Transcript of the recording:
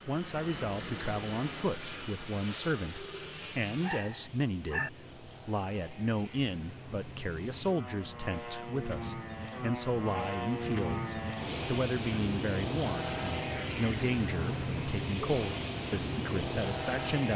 Once I resolved to travel on foot with one servant, and, as many did, lie at no inn, but carry a soldier's tent with us, and so lie in fields, the weather being very warm, and no danger from taking cold, the secret satisfaction that